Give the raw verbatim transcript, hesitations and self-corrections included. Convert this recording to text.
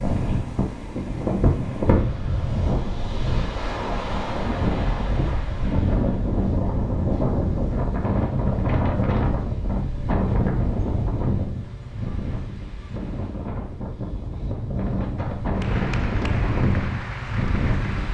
(no speech)